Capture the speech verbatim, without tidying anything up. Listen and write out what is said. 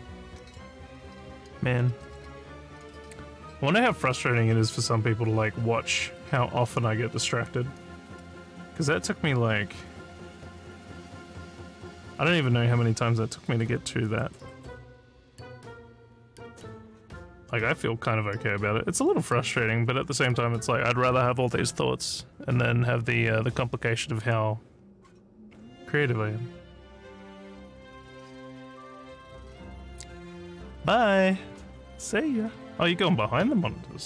Man. I wonder how frustrating it is for some people to like watch how often I get distracted. Because that took me like... I don't even know how many times that took me to get to that. Like, I feel kind of okay about it. It's a little frustrating, but at the same time, it's like, I'd rather have all these thoughts and then have the, uh, the complication of how creative I am. Bye! See ya! Oh, you're going behind the monitors.